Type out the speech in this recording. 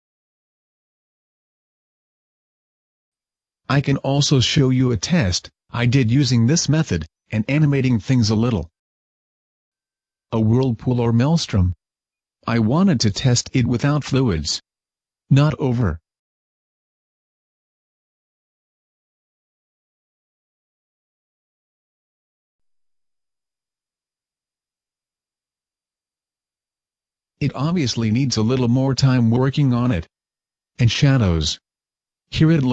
I can also show you a test I did using this method, and animating things a little. A whirlpool or maelstrom. I wanted to test it without fluids. Not over. It obviously needs a little more time working on it. And shadows. Here it looks